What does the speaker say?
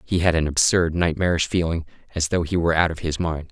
He had an absurd, nightmarish feeling, as though he were out of his mind.